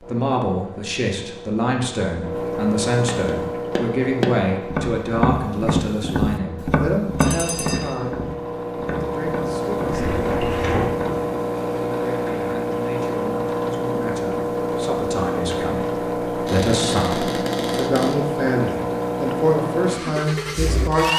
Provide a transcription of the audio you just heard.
The marble, the schist, the limestone and the sandstone were giving way to a dark and lustreless lining. Supper time is coming. Let us sup. The Raoul family, and for the first time, his heart